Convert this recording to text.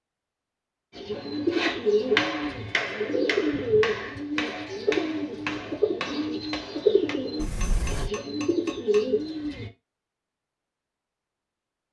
(no speech)